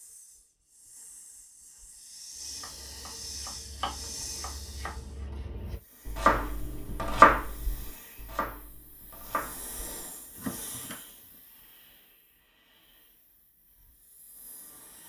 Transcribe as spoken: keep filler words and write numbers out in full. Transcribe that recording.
(no speech)